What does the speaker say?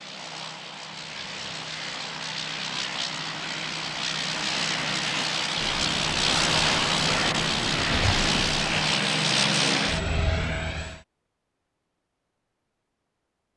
(no speech)